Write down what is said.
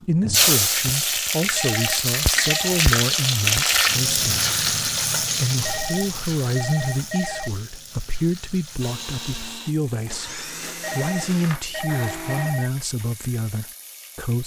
In this direction also we saw several more immense icebergs, and the whole horizon to the eastward appeared to be blocked up with field ice, rising in tiers one mass above the other, coast